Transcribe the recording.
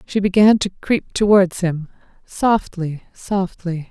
She began to creep towards him, softly, softly.